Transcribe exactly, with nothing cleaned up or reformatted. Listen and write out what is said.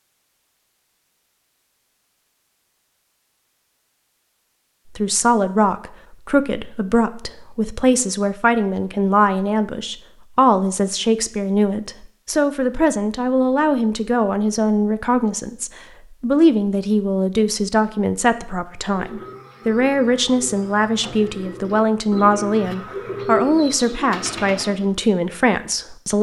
Through solid rock, crooked, abrupt, with places where fighting men can lie in ambush, all is as Shakespeare knew it. So for the present I will allow him to go on his own recognizance, believing that he will adduce his documents at the proper time. The rare richness and lavish beauty of the Wellington Mausoleum are only surpassed by a certain tomb in France,